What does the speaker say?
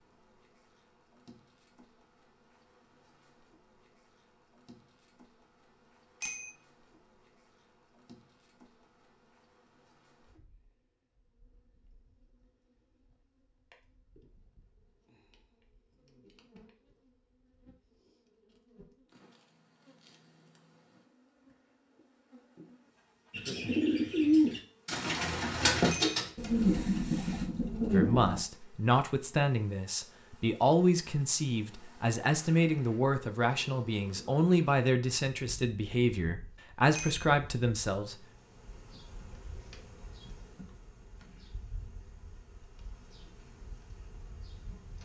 There must, notwithstanding this, be always conceived as estimating the worth of rational beings only by their disinterested behavior, as prescribed to themselves.